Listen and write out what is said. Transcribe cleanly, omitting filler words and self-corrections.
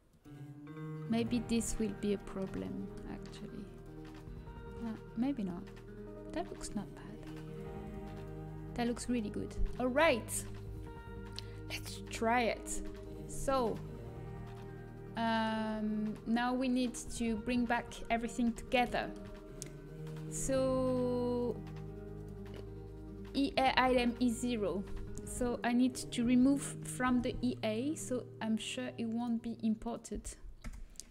Maybe this will be a problem, actually. Maybe not. That looks not bad. That looks really good. All right, let's try it. So now we need to bring back everything together. So EA item is 0. So I need to remove from the EA, so I'm sure it won't be imported.